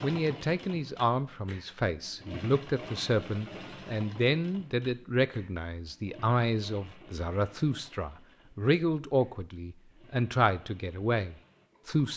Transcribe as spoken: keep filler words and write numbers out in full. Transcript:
When he had taken his arm from his face, he looked at the serpent, and then did it recognize the eyes of Zarathustra, wriggled awkwardly, and tried to get away.